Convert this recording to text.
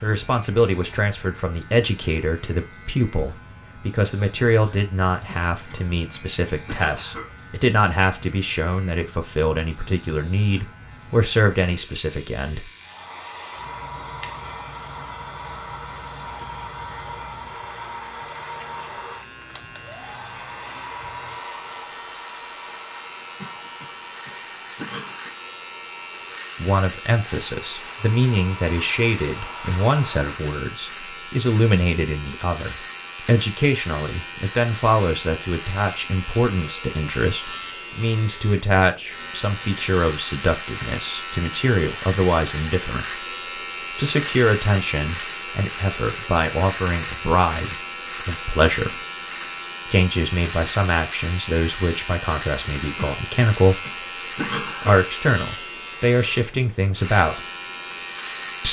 The responsibility was transferred from the educator to the pupil because the material did not have to meet specific tests. It did not have to be shown that it fulfilled any particular need or served any specific end. One of emphasis. The meaning that is shaded in one set of words is illuminated in the other. Educationally, it then follows that to attach importance to interest means to attach some feature of seductiveness to material otherwise indifferent. To secure attention and effort by offering a bribe of pleasure. Changes made by some actions, those which by contrast may be called mechanical, are external. They are shifting things about.